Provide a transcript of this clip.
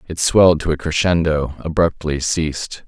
It swelled to a crescendo, abruptly ceased.